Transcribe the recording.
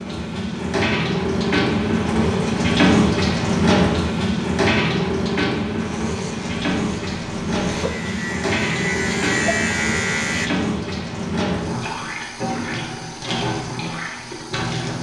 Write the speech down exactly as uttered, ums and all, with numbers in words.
(no speech)